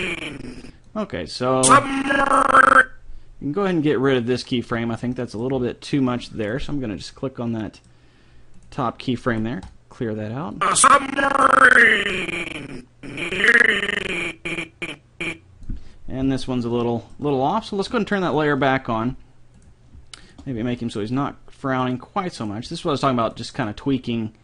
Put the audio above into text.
Okay, so you can go ahead and get rid of this keyframe. I think that's a little bit too much there, so I'm going to just click on that top keyframe there, clear that out. And this one's a little off, so let's go ahead and turn that layer back on. Maybe make him so he's not frowning quite so much. This is what I was talking about, just kind of tweaking